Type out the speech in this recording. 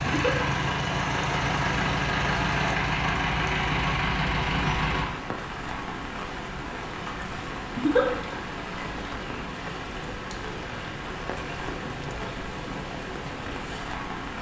(no speech)